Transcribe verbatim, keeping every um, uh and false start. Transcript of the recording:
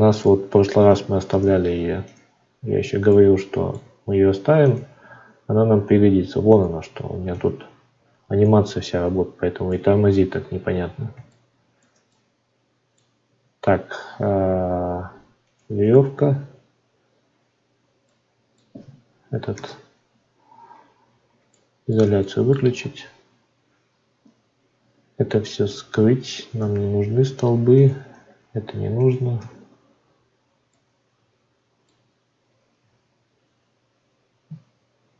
У нас вот в прошлый раз мы оставляли ее. Я еще говорил, что мы ее оставим. Она нам пригодится. Вон она что. У меня тут анимация вся работает, поэтому и тормозит так непонятно. Так. Э-э- веревка. Этот. Изоляцию выключить. Это все скрыть. Нам не нужны столбы. Это не нужно.